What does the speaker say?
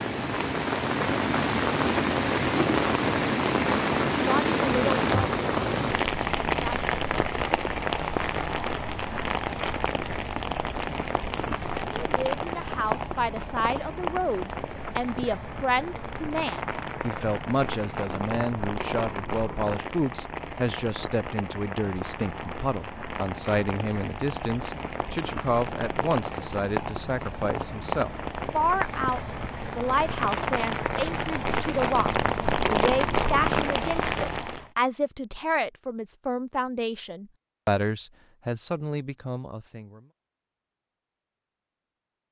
Not in the middle of traffic. Live in a house by the side of the road and be a friend to man. He felt much as does a man who, shod with well-polished boots, has just stepped into a dirty, stinking puddle. On sighting him in the distance, Chichikov at once decided to sacrifice himself. Far out, the lighthouse stands anchored to the rocks, the waves dashing against it, as if to tear it from its firm foundation. Ladders had suddenly become a thing remote.